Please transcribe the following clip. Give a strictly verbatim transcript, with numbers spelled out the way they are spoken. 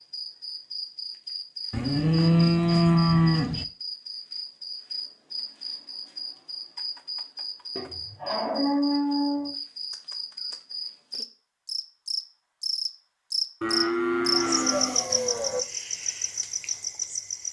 (no speech)